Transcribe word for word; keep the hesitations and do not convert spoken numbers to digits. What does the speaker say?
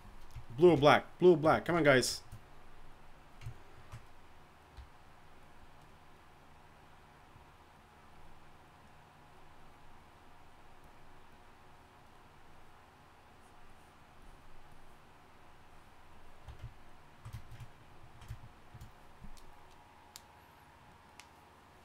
Blue or black? Blue or black? Come on, guys.